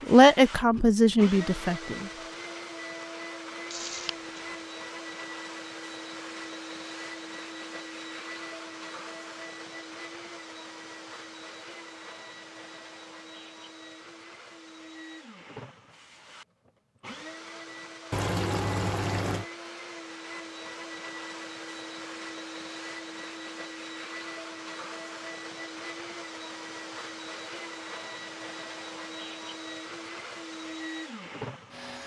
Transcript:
Let a composition be defective.